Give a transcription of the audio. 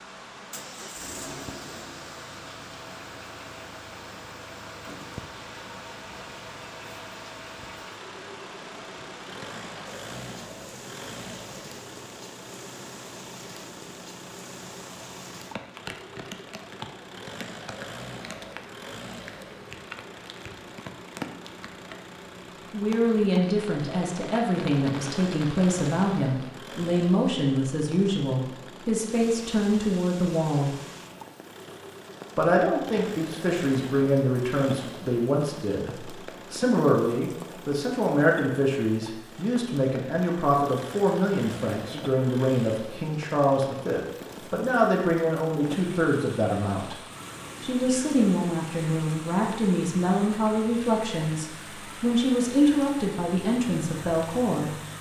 Wearily indifferent as to everything that was taking place about him, lay motionless as usual, his face turned toward the wall. But I don't think these fisheries bring in the returns they once did. Similarly, the Central American fisheries used to make an annual profit of 4 million francs during the reign of King Charles V, but now they bring in only 2/3 of that amount. She was sitting one afternoon, wrapped in these melancholy reflections, when she was interrupted by the entrance of Belcourt,